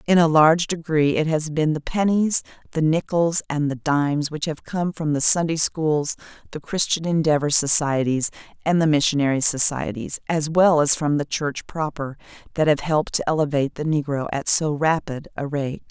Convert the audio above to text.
In a large degree, it has been the pennies, the nickels, and the dimes which have come from the Sunday schools, the Christian Endeavor societies, and the missionary societies, as well as from the church proper, that have helped to elevate the Negro at so rapid a rate.